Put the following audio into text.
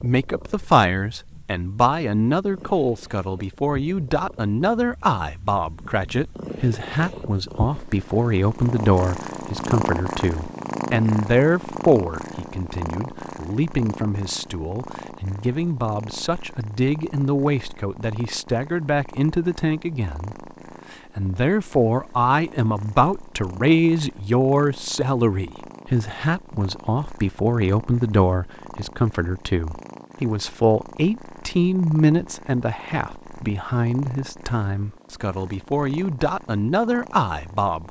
Make up the fires, and buy another coal scuttle before you dot another I, Bob Cratchit." His hat was off before he opened the door, his comforter too. "And therefore," he continued, leaping from his stool, and giving Bob such a dig in the waistcoat that he staggered back into the tank again, "and therefore I am about to raise your salary." His hat was off before he opened the door, his comforter too. He was full 18 minutes and a half behind his time. "Scuttle before you dot another I, Bob